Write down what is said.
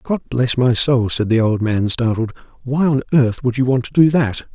"God bless my soul," said the old man, startled. "Why on earth would you want to do that?"